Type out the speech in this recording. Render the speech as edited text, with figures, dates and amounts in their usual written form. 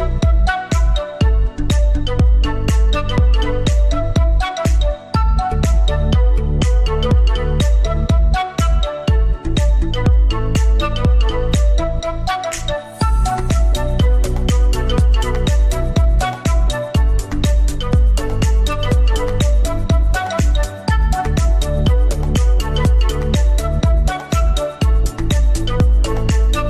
(no speech)